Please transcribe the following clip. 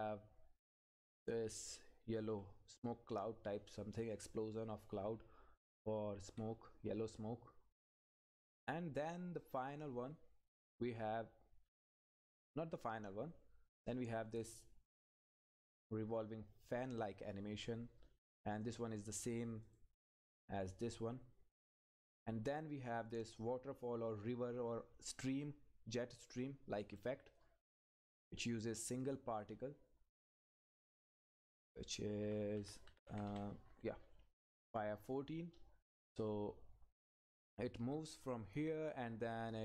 have this yellow smoke cloud type something, explosion of cloud or smoke, yellow smoke. And then the final one, we have not the final one, then we have this revolving fan like animation, and this one is the same as this one. And then we have this waterfall or river or stream, jet stream like effect, which uses single particle, which is Fire 14. So it moves from here and then